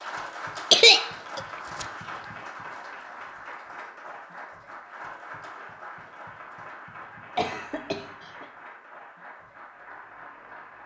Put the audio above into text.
(no speech)